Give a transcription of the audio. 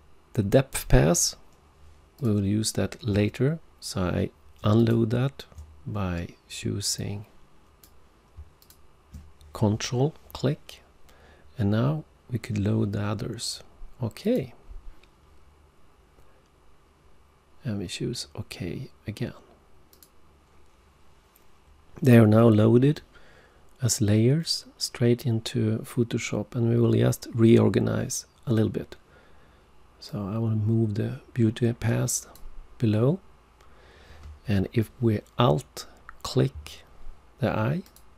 The depth pass, we will use that later. So I unload that by choosing Control click, and now we could load the others. Okay. And we choose OK again. They are now loaded as layers straight into Photoshop, and we will just reorganize a little bit. So I will move the beauty path below, and if we Alt click the eye,